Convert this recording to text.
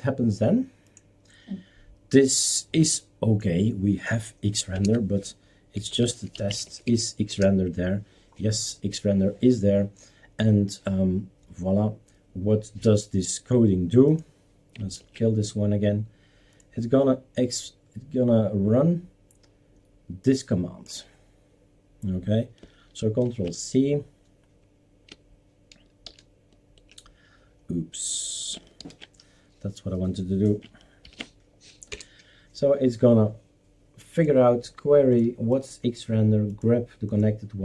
happens then? This is okay. We have xrender, but it's just a test. Is xrender there? Yes, xrender is there. And voila. What does this coding do? Let's kill this one again. It's gonna run this command. Okay, so Control C. Oops, that's what I wanted to do. So it's gonna figure out query what's xrender, grab the connected one.